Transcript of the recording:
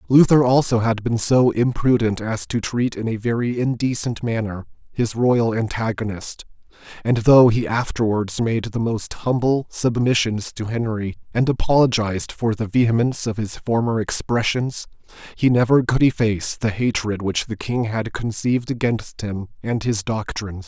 Luther also had been so imprudent as to treat in a very indecent manner his royal antagonist, and though he afterwards made the most humble submissions to Henry and apologized for the vehemence of his former expressions, he never could efface the hatred which the king had conceived against him and his doctrines.